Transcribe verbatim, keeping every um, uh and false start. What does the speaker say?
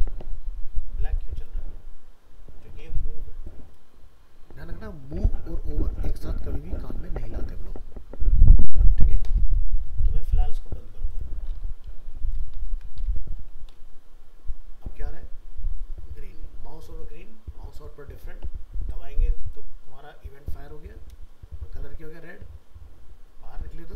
Black क्यों चल रहा है? क्योंकि ये मूव है। ध्यान रखना, मूव और ओवर एक साथ कभी भी काम में नहीं लाते हम लोग, ठीक है। तो मैं फिलहाल इसको बंद करूँगा। अब क्या रहा है? Green, mouse over green, mouse out पर डिफरेंट दबाएंगे तो हमारा इवेंट फायर हो गया और कलर क्या हो गया? रेड। बाहर निकले तो